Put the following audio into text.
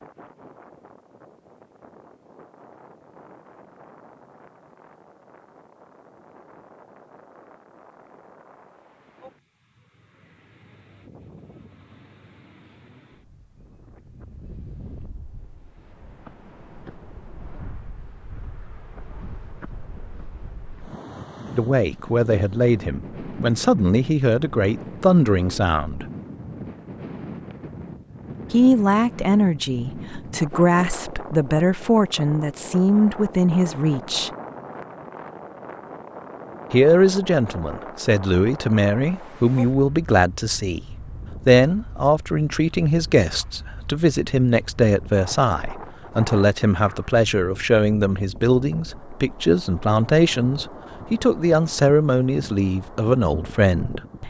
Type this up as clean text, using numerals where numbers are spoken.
Awake where they had laid him, when suddenly he heard a great thundering sound. He lacked energy to grasp the better fortune that seemed within his reach. "Here is a gentleman," said Louis to Mary, "whom you will be glad to see." Then, after entreating his guests to visit him next day at Versailles, and to let him have the pleasure of showing them his buildings, pictures, and plantations, he took the unceremonious leave of an old friend.